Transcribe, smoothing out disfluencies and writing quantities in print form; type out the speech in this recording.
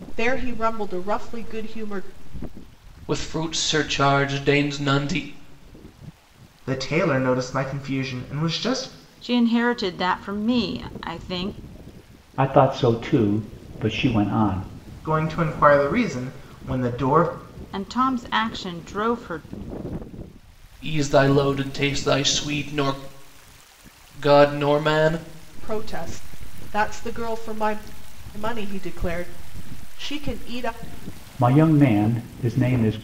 There he rumbled a roughly good-humored, "With fruit surcharged deigns none to..." The tailor noticed my confusion and was just... She inherited that from me, I think. I thought so too, but she went on, going to inquire the reason, when the door... And Tom's action drove her... "Ease thy load and taste thy sweet, nor God nor man." Protest. "That's the girl for my money," he declared. "She can eat up..." My young man, his name is